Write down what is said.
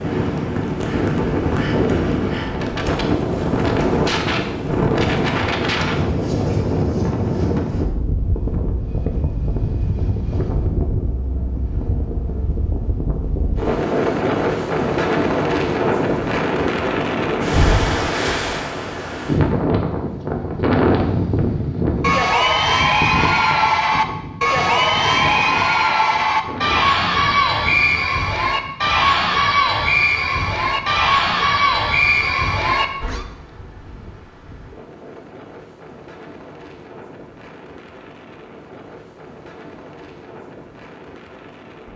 (no speech)